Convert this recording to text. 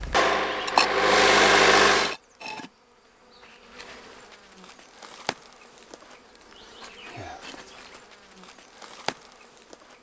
Yeah.